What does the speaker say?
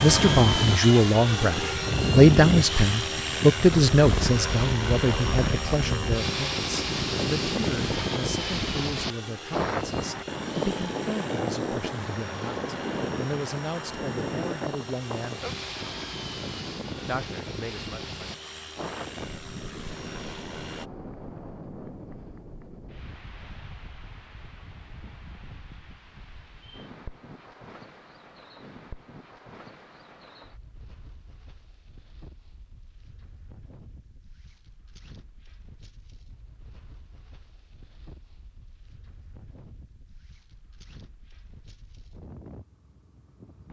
Mr. Bachman drew a long breath, laid down his pen, looked at his notes as doubting whether he had the pleasure of their acquaintance, but appeared, in the sudden poesy of their countenances, to be confirmed in his impression to be all right, when there was announced by the foreheaded young man, "The doctor has made as much as I